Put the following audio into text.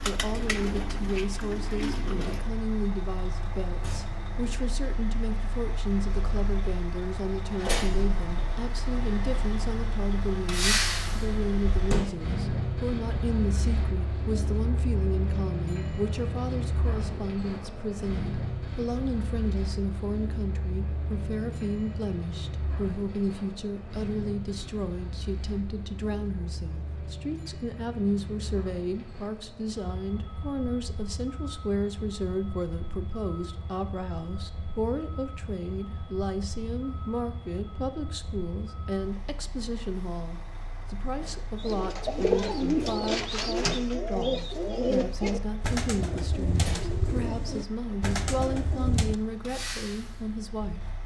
were all related to racehorses and cunningly devised bets, which were certain to make the fortunes of the clever gamblers on the turf who made them. Absolute indifference on the part of the winners to the ruin of the losers, who were not in the secret, was the one feeling in common which her father's correspondence presented. Alone and friendless in a foreign country, her fair fame blemished, her hope in the future utterly destroyed, she attempted to drown herself. Streets and avenues were surveyed, parks designed, corners of central squares reserved for the proposed opera house, board of trade, lyceum, market, public schools, and exposition hall. The price of lots ranged from $5 to $500. Perhaps he has not continued with strangers. Perhaps his mind is dwelling fondly and regretfully on his wife.